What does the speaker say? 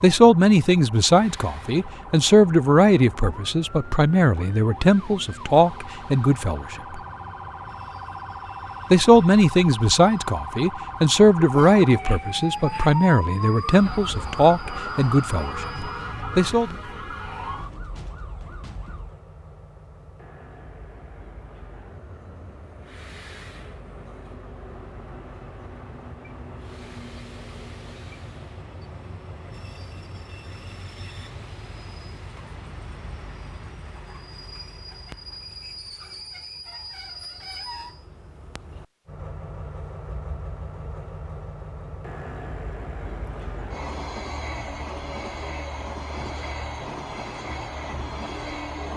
They sold many things besides coffee and served a variety of purposes, but primarily they were temples of talk and good fellowship. They sold many things besides coffee and served a variety of purposes, but primarily they were temples of talk and good fellowship. They sold...